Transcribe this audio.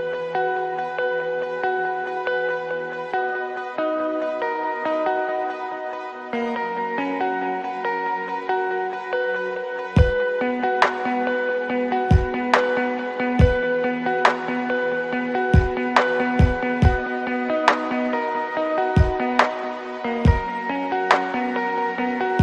(no speech)